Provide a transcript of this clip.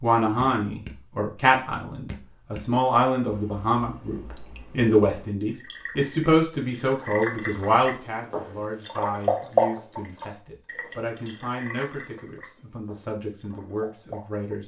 Guanahani, or Cat Island, a small island of the Bahama group in the West Indies, is supposed to be so called because wild cats of large size used to infest it, but I can find no particulars upon the subjects in the works of writers